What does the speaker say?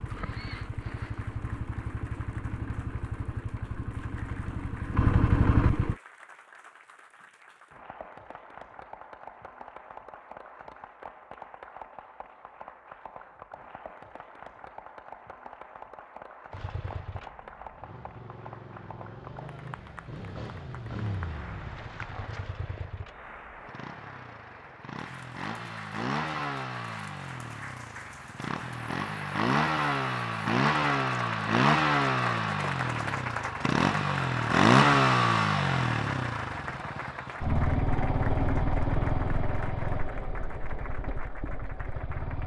(no speech)